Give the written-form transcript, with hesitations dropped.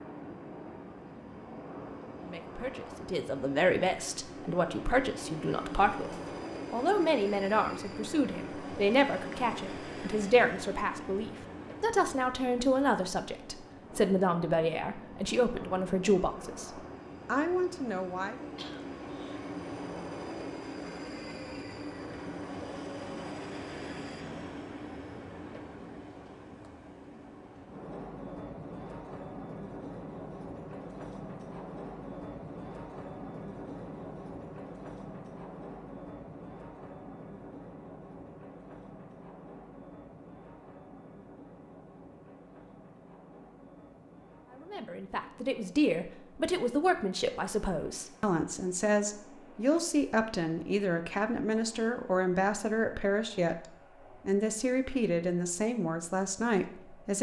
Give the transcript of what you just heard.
Make a purchase, it is of the very best, and what you purchase you do not part with. Although many men-at-arms had pursued him, they never could catch him, and his daring surpassed belief. Let us now turn to another subject, said Madame de Belliere, and she opened one of her jewel boxes. I want to know why. In fact, that it was dear, but it was the workmanship, I suppose. And says, you'll see Upton, either a cabinet minister or ambassador at Paris yet. And this he repeated in the same words last night.